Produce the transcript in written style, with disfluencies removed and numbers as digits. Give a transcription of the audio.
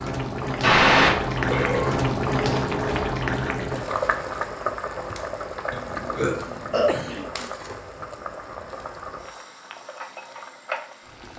(no speech)